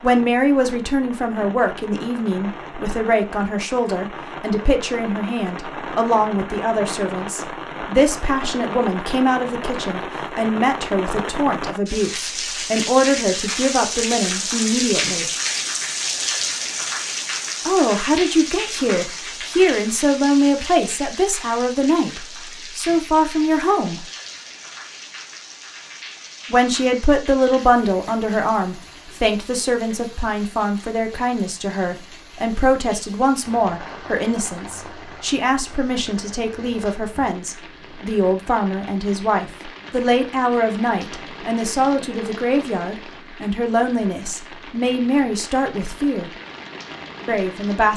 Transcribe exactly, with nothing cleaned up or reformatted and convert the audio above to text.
When Mary was returning from her work in the evening, with a rake on her shoulder and a pitcher in her hand, along with the other servants, this passionate woman came out of the kitchen and met her with a torrent of abuse, and ordered her to give up the linen immediately. "Oh, how did you get here, here in so lonely a place at this hour of the night, so far from your home?" When she had put the little bundle under her arm, thanked the servants of Pine Farm for their kindness to her, and protested once more her innocence, she asked permission to take leave of her friends, the old farmer and his wife. The late hour of night, and the solitude of the graveyard, and her loneliness, made Mary start with fear. Grave in the